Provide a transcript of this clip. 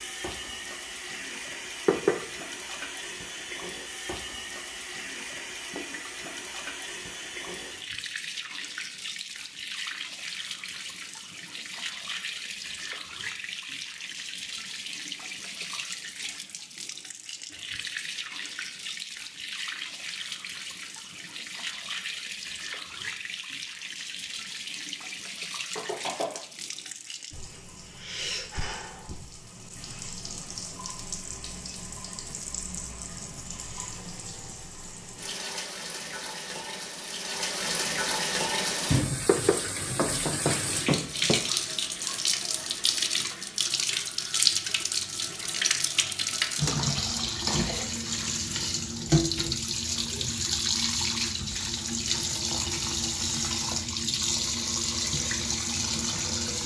(no speech)